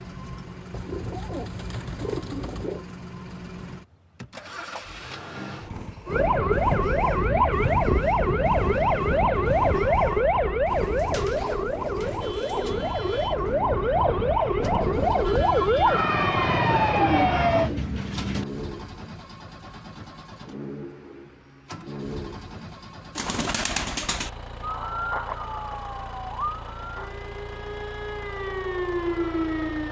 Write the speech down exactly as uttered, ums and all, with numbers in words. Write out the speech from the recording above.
(no speech)